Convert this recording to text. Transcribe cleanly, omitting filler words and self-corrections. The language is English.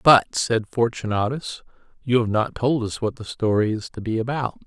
"But," said Fortunatus, "you have not told us what the story is to be about."